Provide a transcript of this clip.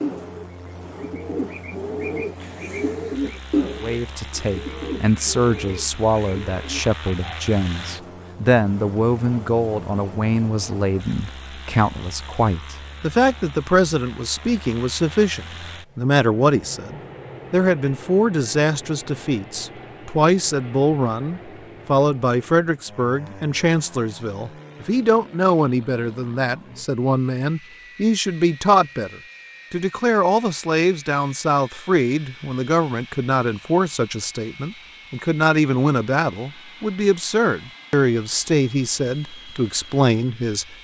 A wave to take, and surges swallowed that shepherd of gems. Then the woven gold on a wain was laden, countless quite. The fact that the president was speaking was sufficient, no matter what he said. There had been 4 disastrous defeats, twice at Bull Run, followed by Fredericksburg and Chancellorsville. "If he don't know any better than that," said one man, "he should be taught better." To declare all the slaves down south freed, when the government could not enforce such a statement, and could not even win a battle, would be absurd. "Secretary of State," he said, to explain his